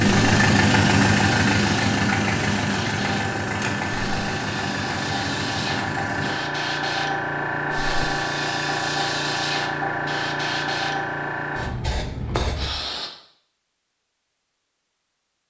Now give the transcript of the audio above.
(no speech)